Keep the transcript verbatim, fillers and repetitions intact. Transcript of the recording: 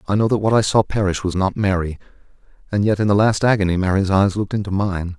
I know that what I saw perish was not Mary, and yet in the last agony Mary's eyes looked into mine.